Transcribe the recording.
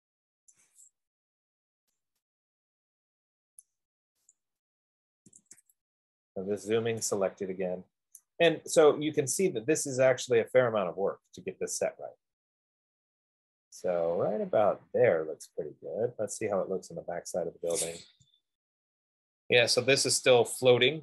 So this zooming selected again. And so you can see that this is actually a fair amount of work to get this set right. So right about there looks pretty good. Let's see how it looks on the backside of the building. Yeah, so this is still floating.